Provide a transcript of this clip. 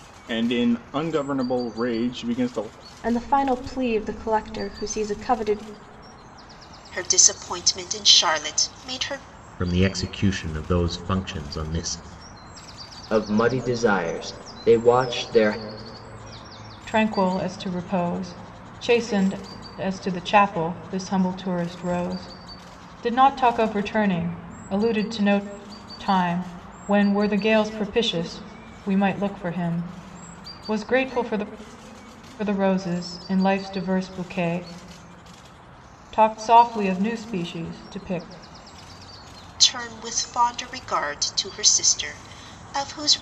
And in ungovernable rage, she begins to... And the final plea of the collector, who sees a coveted... Her disappointment in Charlotte made her... From the execution of those functions on this... Of muddy desires, they watched their... Tranquil as to repose, chastened as to the chapel, this humble tourist rose. Did not talk of returning, alluded to no time, when were the gales propitious, we might look for him. Was grateful for the roses in life's diverse bouquet. Talked softly of new species to pick. Turn with fonder regard to her sister, of whose